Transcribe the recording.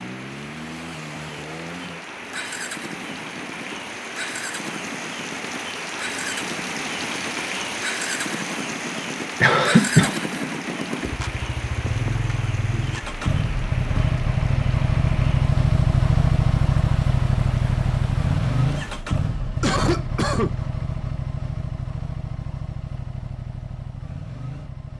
(no speech)